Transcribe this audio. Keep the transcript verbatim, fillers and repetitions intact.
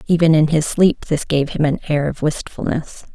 Even in his sleep, this gave him an air of wistfulness.